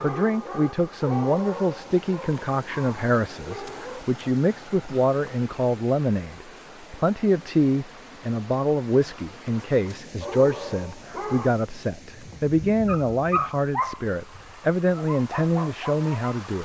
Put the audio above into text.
For drink, we took some wonderful sticky concoction of Harris's, which you mixed with water and called lemonade, plenty of tea, and a bottle of whiskey, in case, as George said, we got upset. They began in a light-hearted spirit, evidently intending to show me how to do it.